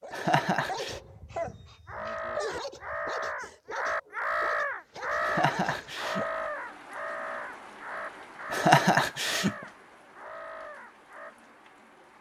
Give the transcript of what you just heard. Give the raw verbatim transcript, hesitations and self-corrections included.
(no speech)